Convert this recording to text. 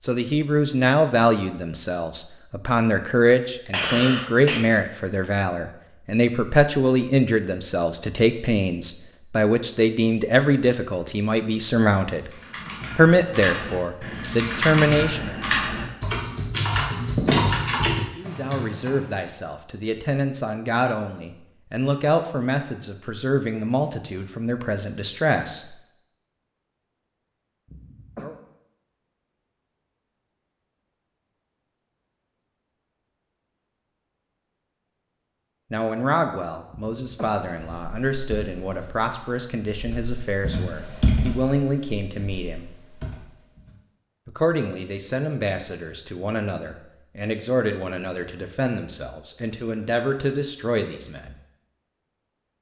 So the Hebrews now valued themselves upon their courage and claimed great merit for their valor, and they perpetually injured themselves to take pains, by which they deemed every difficulty might be surmounted. Permit, therefore, the determination. Do thou reserve thyself to the attendance on God only, and look out for methods of preserving the multitude from their present distress. Now when Raguel, Moses' father-in-law, understood in what a prosperous condition his affairs were, he willingly came to meet him. Accordingly they sent ambassadors to one another, and exhorted one another to defend themselves, and to endeavor to destroy these men.